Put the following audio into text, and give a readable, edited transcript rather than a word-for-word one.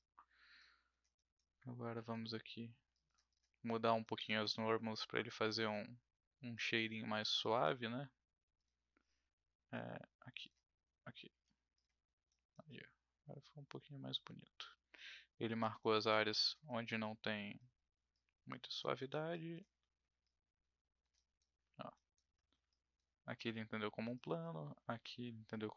Agora vamos aqui mudar um pouquinho as normals para ele fazer um shading mais suave, né? Aqui. Aí, agora ficou um pouquinho mais bonito. Ele marcou as áreas onde não tem muita suavidade. Ó. Aqui ele entendeu como um plano, aqui ele entendeu